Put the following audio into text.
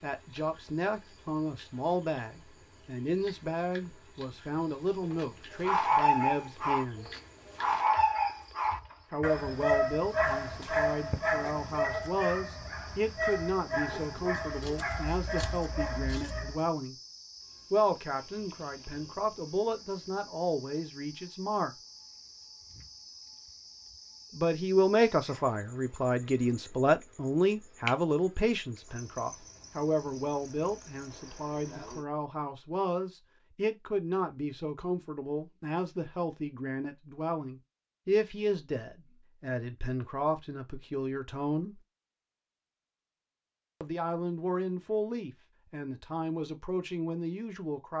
At Joc's neck hung a small bag, and in this bag was found a little note traced by Neb's hand. However well built and supplied the corral house was, it could not be so comfortable as the healthy granite dwelling. "Well, Captain," cried Pencroft, "a bullet does not always reach its mark." "But he will make us a fire," replied Gideon Spilett. "Only have a little patience, Pencroft." However well built and supplied the corral house was, it could not be so comfortable as the healthy granite dwelling. "If he is dead," added Pencroft in a peculiar tone. The island were in full leaf, and the time was approaching when the usual crowd